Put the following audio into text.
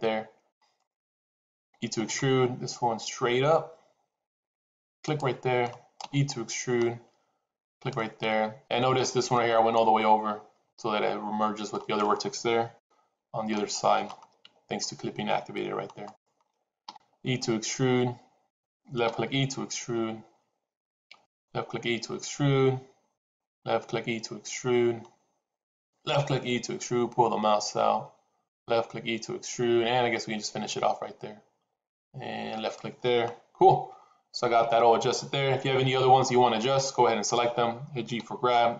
There. E to extrude, this one straight up. Click right there. E to extrude. Click right there. And notice this one right here, I went all the way over so that it merges with the other vertex there on the other side, thanks to clipping activated right there. E to extrude. Left click E to extrude. Left click E to extrude. Left click E to extrude. Left click E to extrude, pull the mouse out. Left click E to extrude, and I guess we can just finish it off right there. And left click there. Cool. So I got that all adjusted there. If you have any other ones you want to adjust, go ahead and select them. Hit G for grab.